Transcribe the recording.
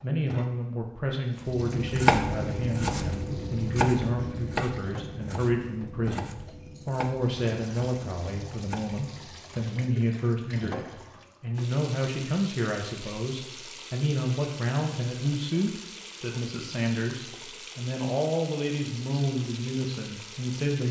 Many among them were pressing forward to shake him by the hand when he drew his arm through Kirker's and hurried from the prison, far more sad and melancholy for the moment than when he had first entered it. "And you know how she comes here, I suppose? I mean, on what ground can it lose suit?" said Mrs. Sanders. And then all the ladies moaned in unison, and said they